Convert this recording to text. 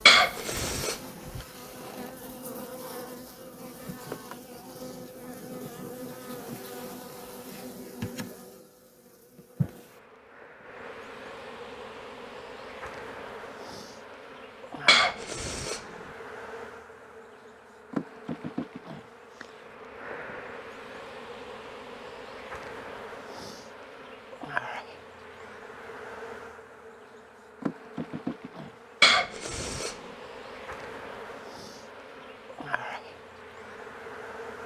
(no speech)